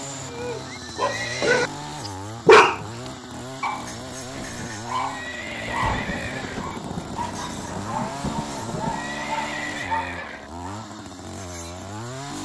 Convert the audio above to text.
(no speech)